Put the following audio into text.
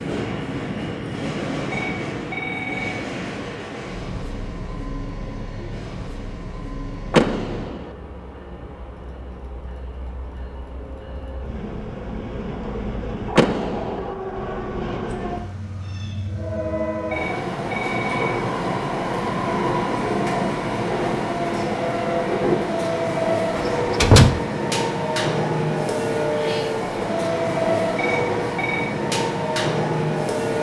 (no speech)